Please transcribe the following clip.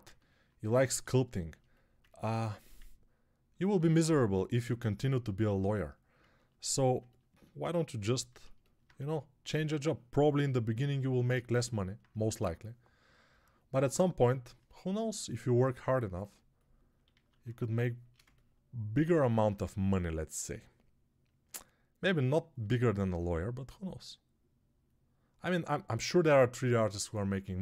You like sculpting. You will be miserable if you continue to be a lawyer. So why don't you just, you know, change your job? Probably in the beginning you will make less money, most likely. But at some point, who knows, if you work hard enough, you could make bigger amount of money, let's say. Maybe not bigger than a lawyer, but who knows? I mean, I'm sure there are 3D artists who are making